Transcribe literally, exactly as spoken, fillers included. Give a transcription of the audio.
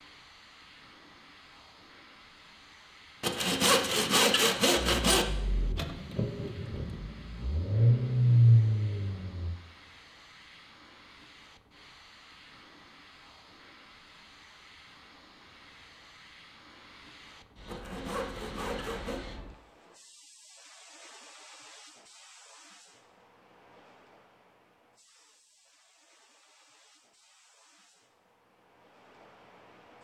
(no speech)